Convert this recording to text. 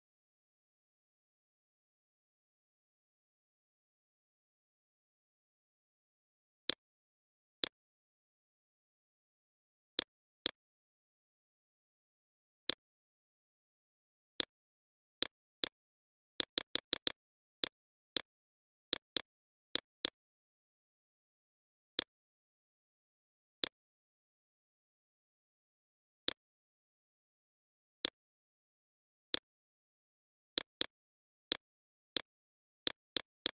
(no speech)